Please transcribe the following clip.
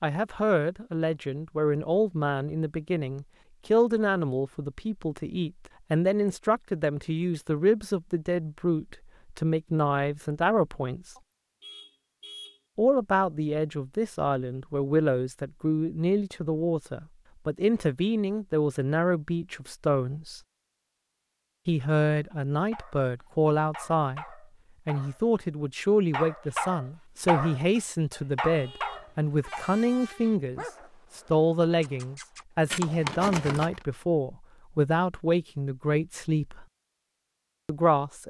I have heard a legend where an old man in the beginning killed an animal for the people to eat, and then instructed them to use the ribs of the dead brute to make knives and arrow points. All about the edge of this island were willows that grew nearly to the water, but intervening there was a narrow beach of stones. He heard a night bird call outside, and he thought it would surely wake the sun, so he hastened to the bed, and with cunning fingers stole the leggings, as he had done the night before, without waking the great sleeper. The grass